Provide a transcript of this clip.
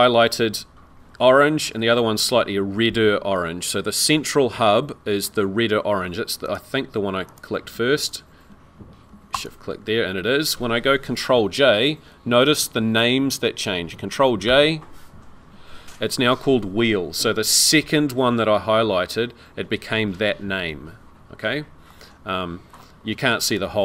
highlighted orange, and the other one's slightly a redder orange. So the central hub is the redder orange. That's I think the one I clicked first. Shift click there, and it is. When I go Control J, notice the names that change. Control J, it's now called wheel. So the second one that I highlighted, it became that name. Okay, you can't see the whole